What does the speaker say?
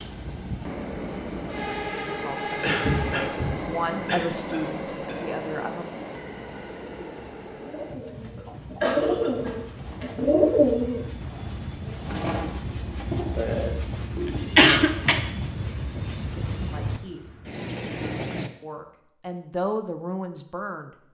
Those are all separate. One of a student, the other of a like heat work. And though the ruins burned,